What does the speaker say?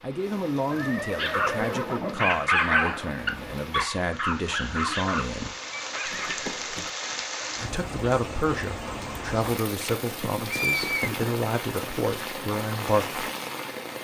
I gave him a long detail of the tragical cause of my return and of the sad condition he saw me in. I took the route of Persia, traveled over several provinces, and then arrived at a port where I embarked.